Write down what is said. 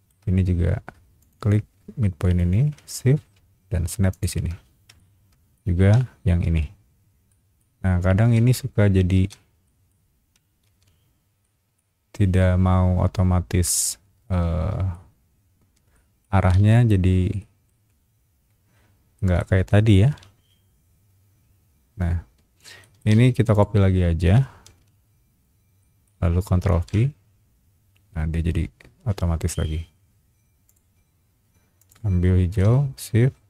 Ini juga klik midpoint ini, shift dan snap di sini. Juga yang ini. Nah, kadang ini suka jadi tidak mau otomatis arahnya, jadi nggak kayak tadi ya. Nah, ini kita copy lagi aja, lalu Ctrl V. Nah, dia jadi otomatis lagi. Ambil hijau, shift,